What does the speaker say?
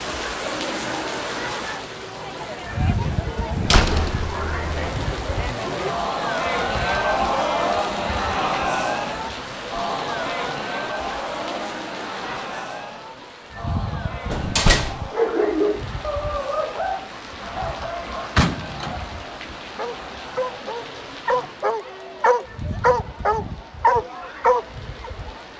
(no speech)